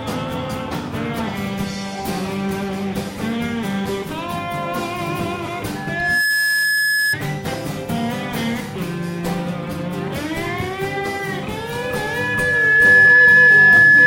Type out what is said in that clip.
(no speech)